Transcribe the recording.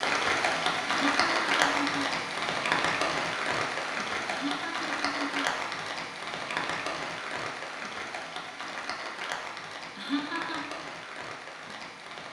(no speech)